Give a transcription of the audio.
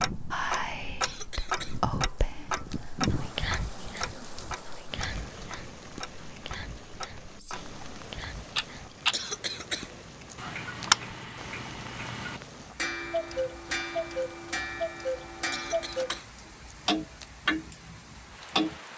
wide open. We can see.